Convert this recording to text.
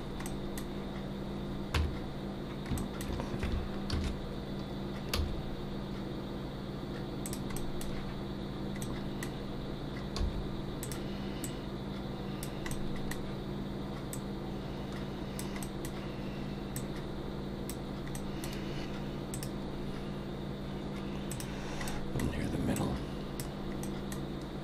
Near the middle.